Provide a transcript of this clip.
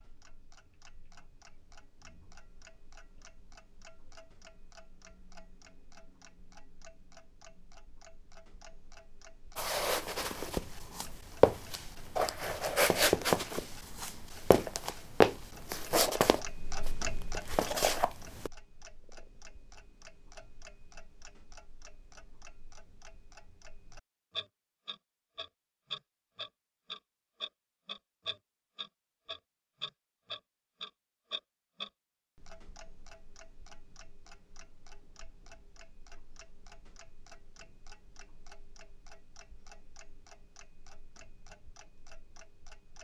(no speech)